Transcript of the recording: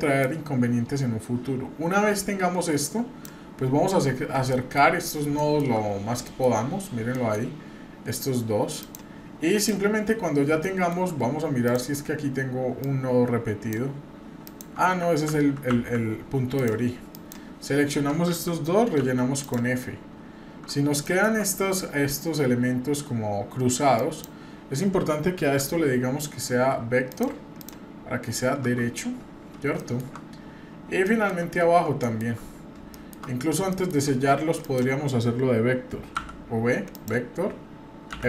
traer inconvenientes en un futuro. Una vez tengamos esto, pues vamos a acercar estos nodos lo más que podamos, mírenlo ahí, estos dos. Y simplemente cuando ya tengamos, vamos a mirar si es que aquí tengo un nodo repetido. Ah, no, ese es el punto de origen. Seleccionamos estos dos, rellenamos con F. Si nos quedan estos elementos como cruzados, es importante que a esto le digamos que sea vector, para que sea derecho, ¿cierto? Y finalmente abajo también. Incluso antes de sellarlos podríamos hacerlo de vector. V, vector.